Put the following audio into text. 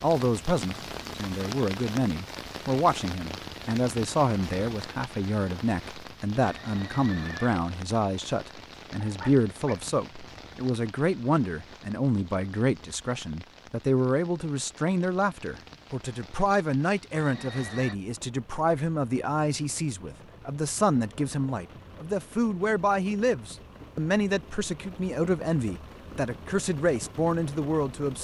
All those present, and there were a good many, were watching him, and as they saw him there with half a yard of neck, and that uncommonly brown, his eyes shut, and his beard full of soap, it was a great wonder, and only by great discretion, that they were able to restrain their laughter. For to deprive a knight-errant of his lady is to deprive him of the eyes he sees with, of the sun that gives him light, of the food whereby he lives. The many that persecute me out of envy, that accursed race born into the world to